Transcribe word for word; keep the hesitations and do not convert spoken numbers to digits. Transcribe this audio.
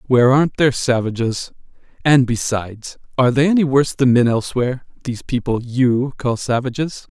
Where aren't there savages? And besides, are they any worse than men elsewhere, these people you call savages?